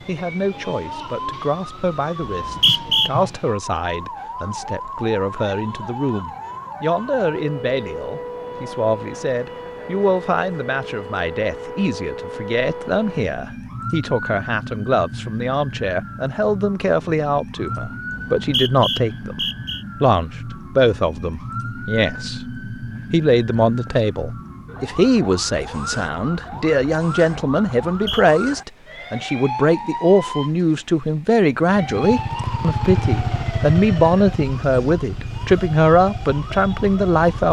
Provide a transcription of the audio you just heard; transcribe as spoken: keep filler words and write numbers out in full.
He had no choice but to grasp her by the wrists, cast her aside, and step clear of her into the room. "Yonder in Belial," he suavely said, "you will find the matter of my death easier to forget than here." He took her hat and gloves from the armchair and held them carefully out to her, but she did not take them. Blanched, both of them. Yes. He laid them on the table. If he was safe and sound, dear young gentleman, heaven be praised, and she would break the awful news to him very gradually, of pity, and me bonneting her with it, tripping her up and trampling the life out